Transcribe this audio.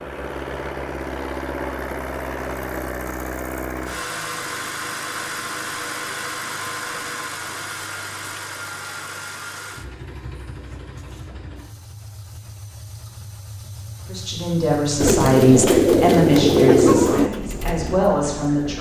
Christian Endeavor Societies and the Missionary Societies, as well as from the church.